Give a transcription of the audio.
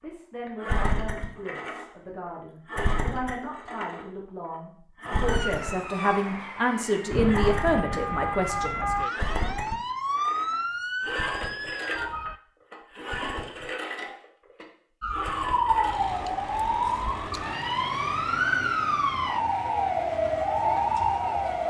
This then was my first glimpse of the garden, but I had not time to look long. The portress, after having answered in the affirmative my question,